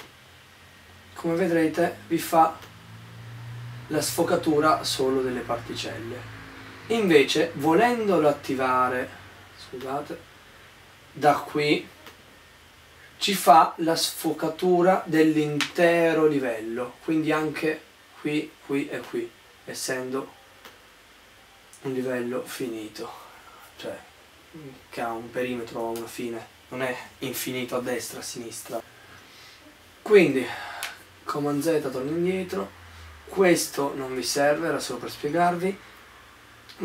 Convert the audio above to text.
come vedrete vi fa la sfocatura solo delle particelle. Invece, volendolo attivare, scusate, da qui ci fa la sfocatura dell'intero livello, quindi anche qui, qui e qui, essendo un livello finito, cioè che ha un perimetro, una fine, non è infinito a destra, a sinistra. Quindi Command Z torna indietro, questo non vi serve, era solo per spiegarvi.